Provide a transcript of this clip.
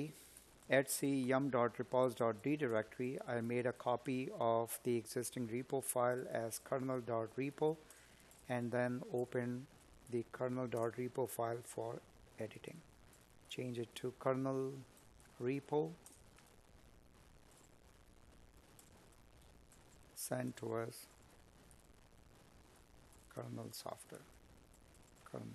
etc yum.repos.d directory, I made a copy of the existing repo file as kernel.repo and then open the kernel.repo file for editing. Change it to kernel repo, send to us kernel software.